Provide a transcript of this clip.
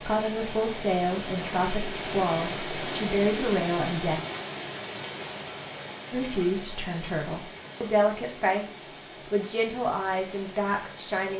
Caught under full sail in tropic squalls, she buried her rail and deck. Refused to turn turtle. A delicate face, with gentle eyes and dark, shining